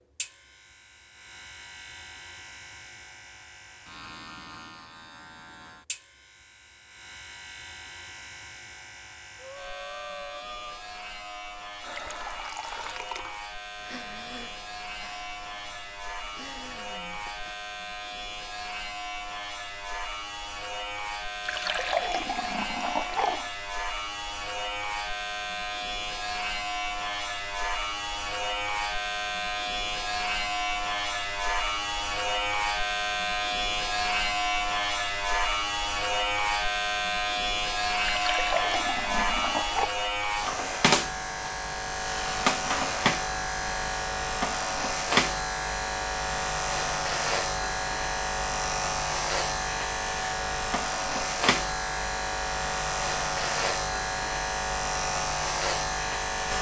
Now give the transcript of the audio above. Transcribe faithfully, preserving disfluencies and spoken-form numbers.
(no speech)